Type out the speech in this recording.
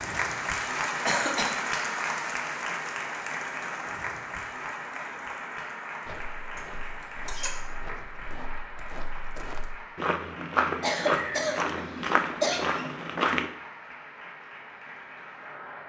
(no speech)